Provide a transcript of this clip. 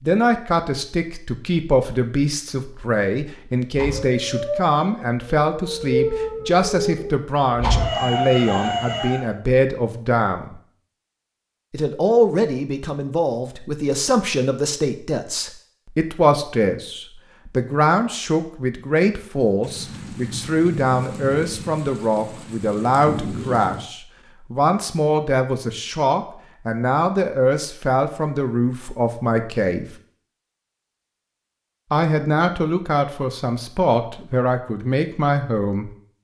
Then I cut a stick to keep off the beasts of prey in case they should come, and fell to sleep just as if the branch I lay on had been a bed of down. It had already become involved with the assumption of the state debts. It was this. The ground shook with great force, which threw down earth from the rock with a loud crash. Once more there was a shock, and now the earth fell from the roof of my cave. I had now to look out for some spot where I could make my home.